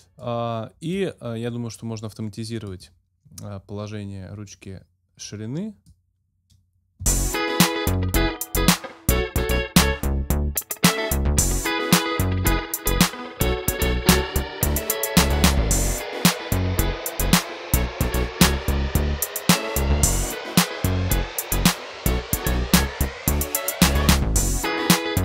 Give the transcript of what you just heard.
И я думаю, что можно автоматизировать положение ручки ширины.